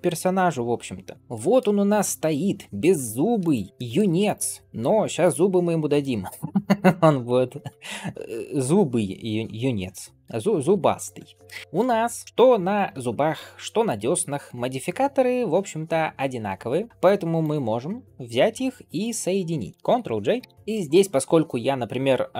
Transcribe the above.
персонажу, в общем-то. Вот он у нас стоит, беззубый юнец. Но сейчас зубы мы ему дадим. Он будет зубый юнец. Зубастый. У нас что на зубах, что на деснах модификаторы, в общем-то, одинаковые, поэтому мы можем взять их и соединить. Ctrl-J. И здесь, поскольку я, например,